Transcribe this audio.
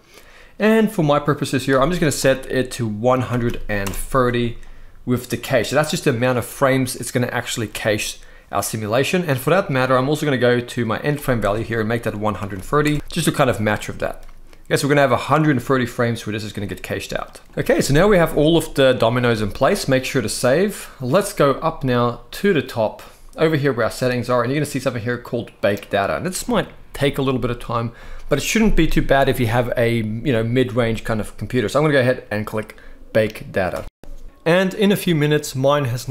And for my purposes here, I'm just gonna set it to 130 with the cache. So that's just the amount of frames it's gonna actually cache our simulation. And for that matter, I'm also gonna go to my end frame value here and make that 130, just to kind of match with that. Okay, so we're gonna have 130 frames where this is gonna get cached out. Okay, so now we have all of the dominoes in place. Make sure to save. Let's go up now to the top, over here where our settings are, and you're gonna see something here called bake data. And this might take a little bit of time, but it shouldn't be too bad if you have a mid-range kind of computer. So I'm gonna go ahead and click bake data. And in a few minutes, mine has